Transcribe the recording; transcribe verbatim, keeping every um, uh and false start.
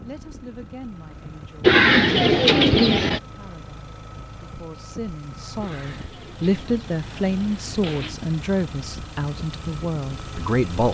Let us live again, my angel, before sin and sorrow lifted their flaming swords and drove us out into the world. A great bulk